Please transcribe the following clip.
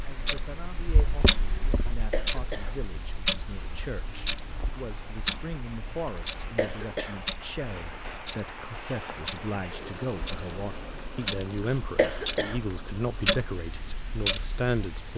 As the Thénardier entered that cotton village which is near the church, it was to the spring in the forest in the direction of Chelles that Cosette was obliged to go for her water. To meet their new emperor, the eagles could not be decorated, nor the standards